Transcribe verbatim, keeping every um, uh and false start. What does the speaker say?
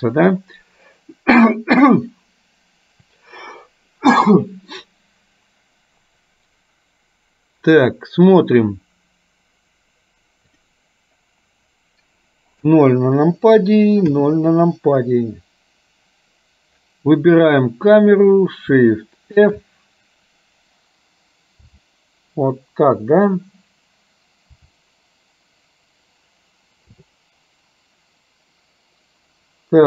ده так, смотрим. ноль на нампаде, ноль на нампаде. Выбираем камеру, Shift F. Вот так, да?